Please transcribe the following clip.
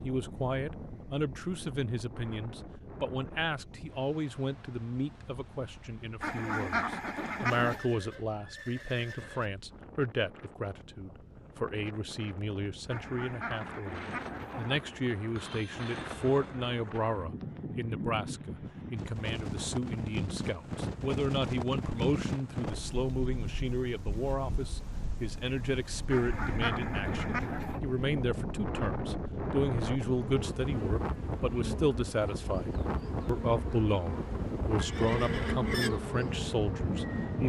He was quiet, unobtrusive in his opinions, but when asked, he always went to the meat of a question in a few words. America was at last repaying to France her debt of gratitude for aid received nearly a century and a half earlier. The next year he was stationed at Fort Niobrara in Nebraska in command of the Sioux Indian Scouts. Whether or not he won promotion through the slow-moving machinery of the War Office, his energetic spirit demanded action. He remained there for 2 terms, doing his usual good steady work, but was still dissatisfied. Of Boulogne was drawn up a company of French soldiers